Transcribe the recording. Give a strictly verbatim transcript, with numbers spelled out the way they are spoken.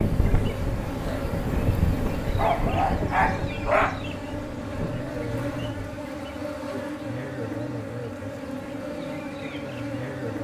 (no speech)